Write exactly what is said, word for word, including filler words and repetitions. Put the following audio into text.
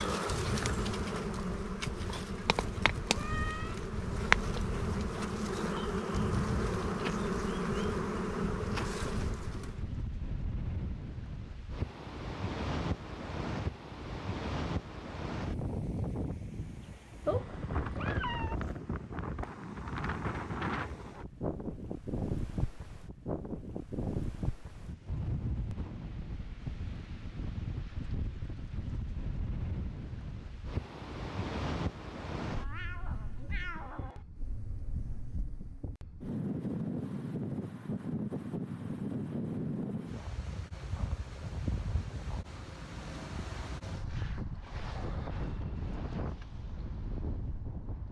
(no speech)